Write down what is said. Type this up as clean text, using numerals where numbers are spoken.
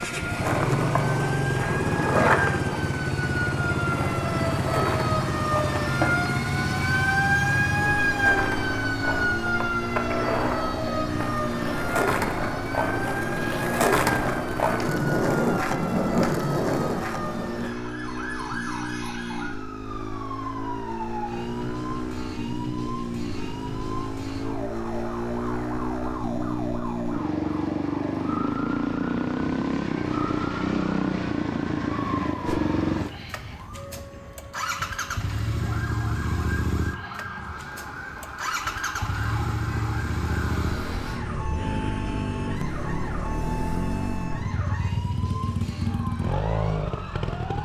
(no speech)